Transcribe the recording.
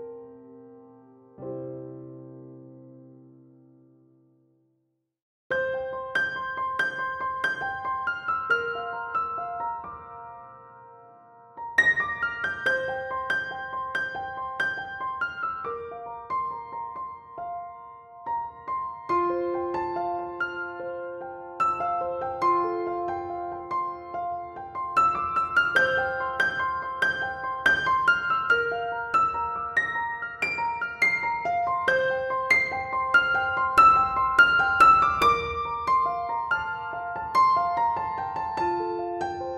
(no speech)